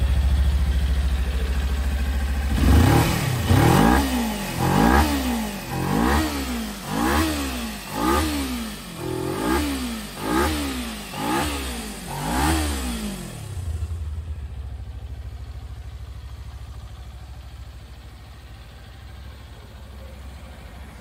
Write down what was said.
(no speech)